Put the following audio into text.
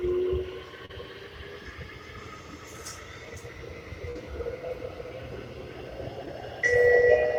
(no speech)